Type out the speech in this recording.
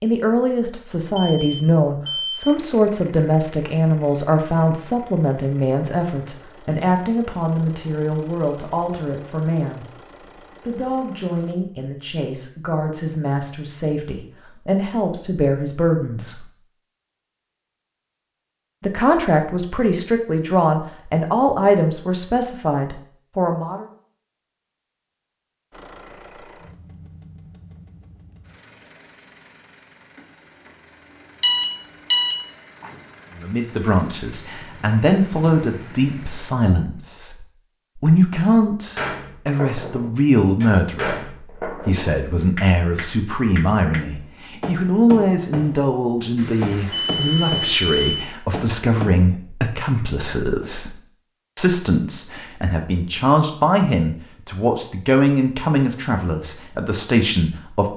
In the earliest societies known, some sorts of domestic animals are found supplementing man's efforts, and acting upon the material world to alter it for man. The dog joining in the chase guards his master's safety, and helps to bear his burdens. The contract was pretty strictly drawn, and all items were specified. For a modern amid the branches, and then followed a deep silence. "When you can't arrest the real murderer," he said with an air of supreme irony, "you can always indulge in the luxury of discovering accomplices, assistants, and have been charged by him to watch the going and coming of travellers at the station of